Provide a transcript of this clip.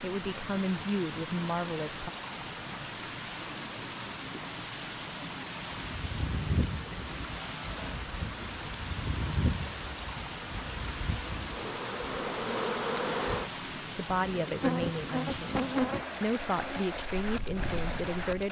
it would become imbued with marvelous power. The body of it remaining unchanged. No thought to the extraneous influence it exerted